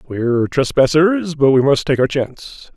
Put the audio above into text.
We're trespassers, but we must take our chance.